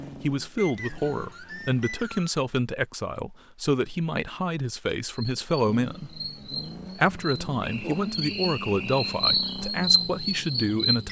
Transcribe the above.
he was filled with horror, and betook himself into exile, so that he might hide his face from his fellow men. After a time he went to the oracle at Delphi to ask what he should do in a